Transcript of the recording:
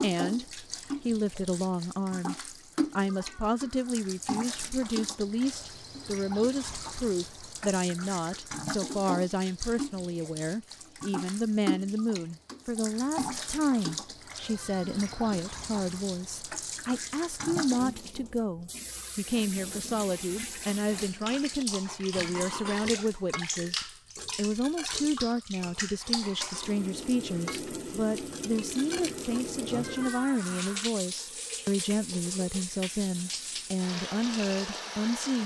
And, he lifted a long arm, I must positively refuse to produce the remotest proof that I am not, so far as I am personally aware, even the man in the moon. For the last time, she said in a quiet, hard voice, I ask you not to go. You came here for solitude, and I have been trying to convince you that we are surrounded with witnesses. It was almost too dark now to distinguish the stranger's features, but there seemed a faint suggestion of irony in his voice. Very gently let himself in, and unheard, unseen,